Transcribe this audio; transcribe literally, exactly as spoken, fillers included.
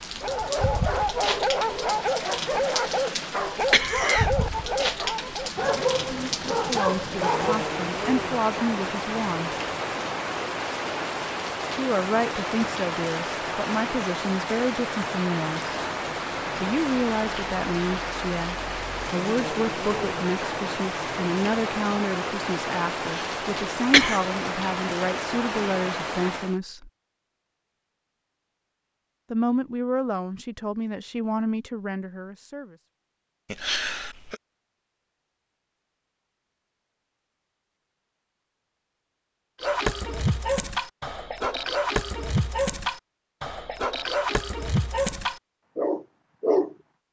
He flows to the possum and flogs me with his wand. You are right to think so, dearest, but my position is very different from yours. Do you realize what that means?" she asked. "A Wordsworth booklet next Christmas, and another calendar the Christmas after, with the same problem of having to write suitable letters of thankfulness." The moment we were alone, she told me that she wanted me to render her a service.